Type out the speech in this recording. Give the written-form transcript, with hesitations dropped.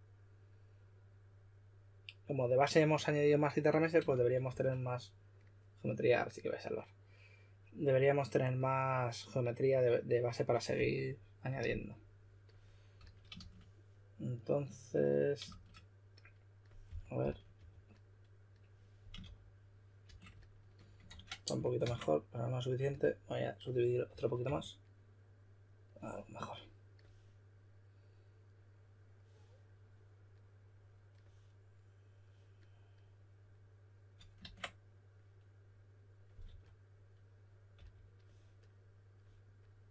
Como de base hemos añadido más GTRMS, pues deberíamos tener más geometría. Ahora sí que voy a salvar. Deberíamos tener más geometría de base para seguir añadiendo. Entonces, a ver. Está un poquito mejor, pero no es suficiente. Voy a subdividir otro poquito más. Mejor.